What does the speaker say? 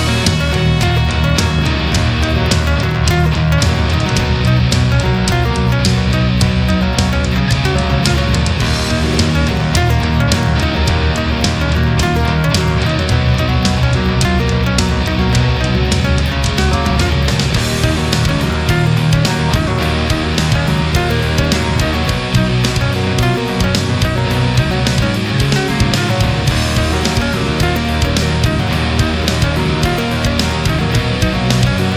(no speech)